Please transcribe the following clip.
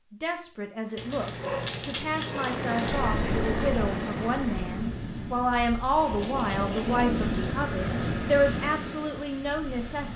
desperate as it looks, to pass myself off for the widow of one man, while I am all the while the wife of the other, there is absolutely no necessity